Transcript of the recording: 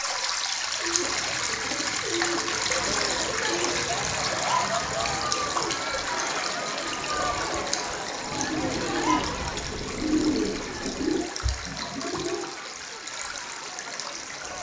(no speech)